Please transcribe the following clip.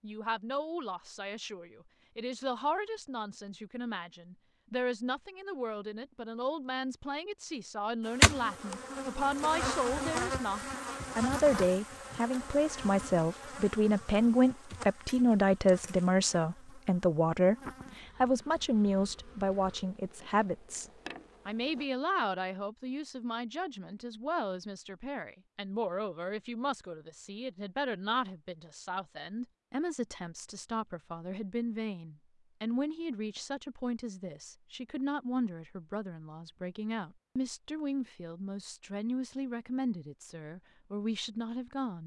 You have no loss, I assure you. It is the horridest nonsense you can imagine. There is nothing in the world in it but an old man's playing at seesaw and learning Latin. Upon my soul, there is not. Another day, having placed myself between a penguin, Peptinodytes demersa, and the water, I was much amused by watching its habits. I may be allowed, I hope, the use of my judgment as well as Mr. Perry. And moreover, if you must go to the sea, it had better not have been to Southend. Emma's attempts to stop her father had been vain, and when he had reached such a point as this, she could not wonder at her brother-in-law's breaking out. Mr. Wingfield most strenuously recommended it, sir, or we should not have gone.